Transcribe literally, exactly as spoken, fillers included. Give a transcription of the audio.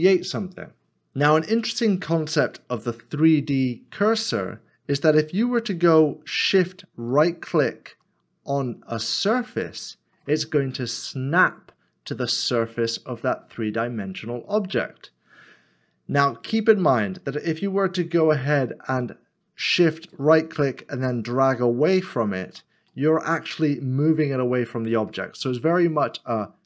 create something. Now, an interesting concept of the three D cursor is that if you were to go shift right click on a surface, it's going to snap to the surface of that three-dimensional object. Now, keep in mind that if you were to go ahead and shift right click and then drag away from it, you're actually moving it away from the object. So it's very much a